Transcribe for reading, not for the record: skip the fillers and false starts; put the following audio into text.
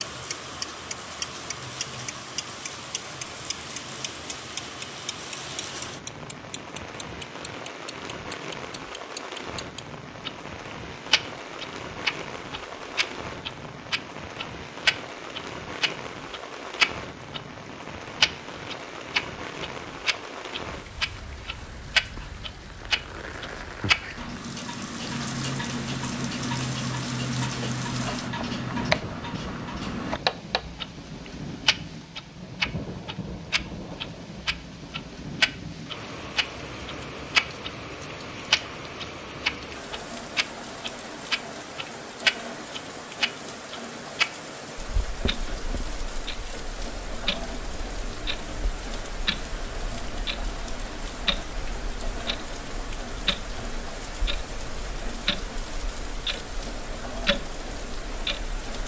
(no speech)